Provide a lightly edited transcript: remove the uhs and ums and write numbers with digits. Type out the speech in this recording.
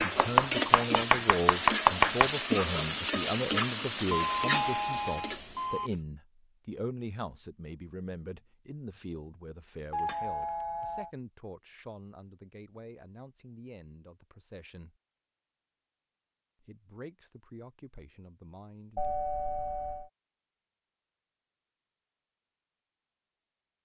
He turned the corner of the wall and saw before him at the other end of the field, some distance off, the inn, the only house, it may be remembered, in the field where the fair was held. A second torch shone under the gateway, announcing the end of the procession. It breaks the preoccupation of the mind into